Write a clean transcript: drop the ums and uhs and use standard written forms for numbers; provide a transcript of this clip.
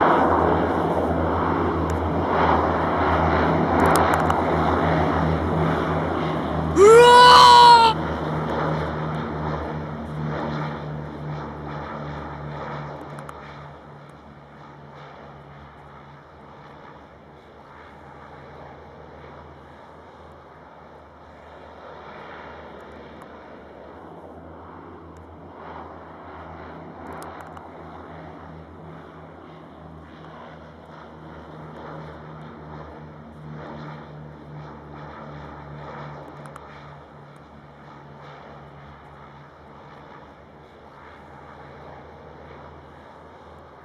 (no speech)